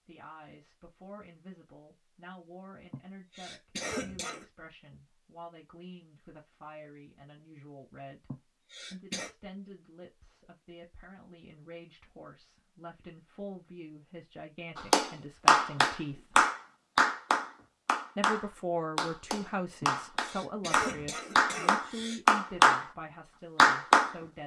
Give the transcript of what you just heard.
The eyes, before invisible, now wore an energetic, human expression, while they gleamed with a fiery and unusual red. And the distended lips of the apparently enraged horse left in full view his gigantic and disgusting teeth. Never before were two houses so illustrious, mutually embittered by hostility, so deadly.